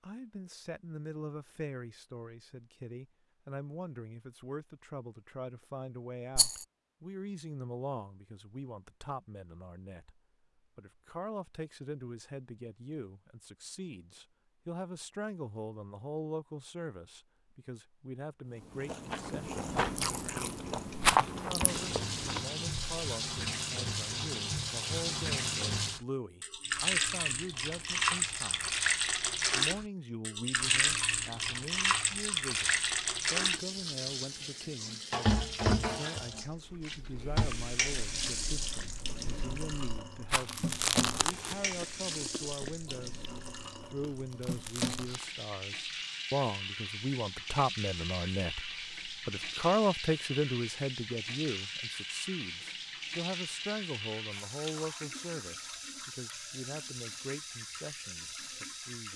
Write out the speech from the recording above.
"I've been set in the middle of a fairy story," said Kitty, "and I'm wondering if it's worth the trouble to try to find a way out. We're easing them along because we want the top men in our net. But if Karloff takes it into his head to get you, and succeeds, he'll have a stranglehold on the whole local service, because we'd have to make great concessions. However, the moment Karloff gets his hands on you, the whole game goes bluey. I have found your judgment in time. Mornings you will read with her, afternoons your visit." Then Gouvernail went to the king and said, "Sir, I counsel you to desire my lord to assist him, and to your need to help him. We carry our troubles to our windows. Through windows we hear stars. Long, because we want the top men in our net. But if Karloff takes it into his head to get you, and succeeds, he'll have a stranglehold on the whole local service, because we'd have to make great concessions to free you."